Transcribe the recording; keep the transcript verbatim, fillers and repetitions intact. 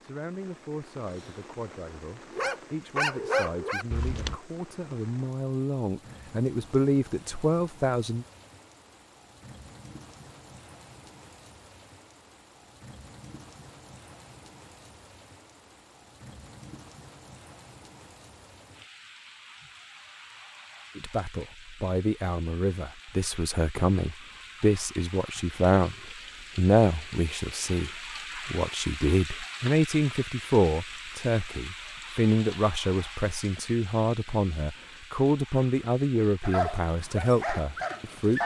Surrounding the four sides of the quadrangle, each one of its sides was nearly a quarter of a mile long, and it was believed that twelve thousand battle by the Alma River. This was her coming. This is what she found. Now we shall see what she did. In eighteen fifty-four, Turkey, feeling that Russia was pressing too hard upon her, called upon the other European powers to help her. The fruit